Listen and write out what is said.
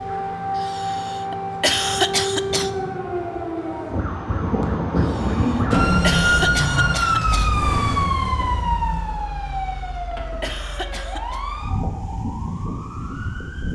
(no speech)